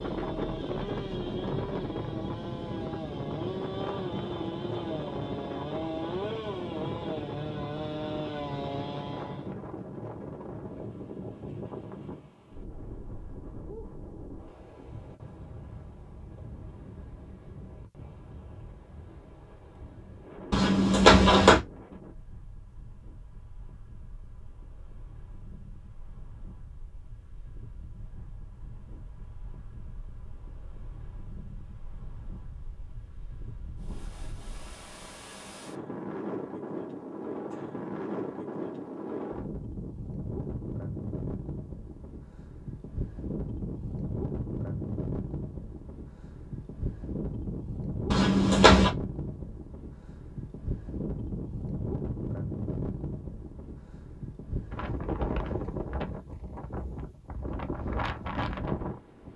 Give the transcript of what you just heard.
(no speech)